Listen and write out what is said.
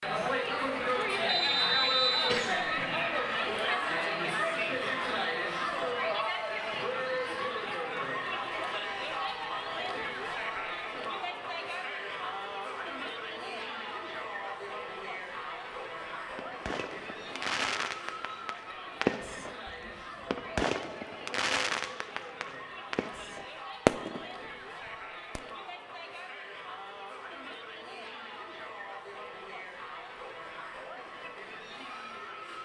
(no speech)